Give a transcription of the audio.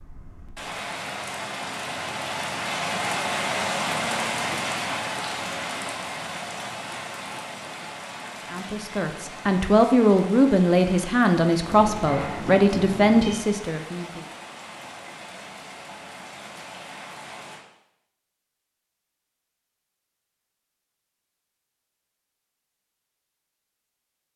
Ample skirts, and 12-year-old Reuben laid his hand on his crossbow, ready to defend his sister if need be.